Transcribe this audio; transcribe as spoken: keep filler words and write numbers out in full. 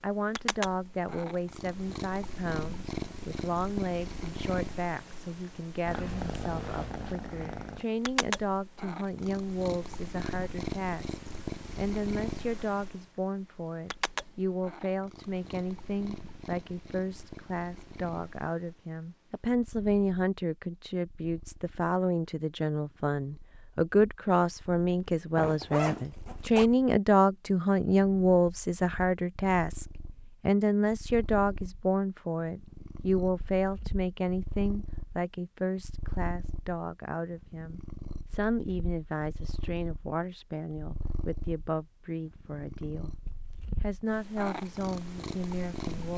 I want a dog that will weigh seventy-five pounds, with long legs and short back so he can gather himself up quickly. Training a dog to hunt young wolves is a harder task, and unless your dog is born for it, you will fail to make anything like a first-class dog out of him. A Pennsylvania hunter contributes the following to the general fund: a good cross for mink as well as rabbit. Training a dog to hunt young wolves is a harder task, and unless your dog is born for it, you will fail to make anything like a first-class dog out of him. Some even advise a strain of Water Spaniel with the above breed for a deal. Has not held his own with the American Wolf.